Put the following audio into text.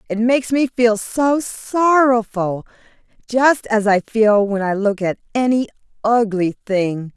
It makes me feel so sorrowful, just as I feel when I look at any ugly thing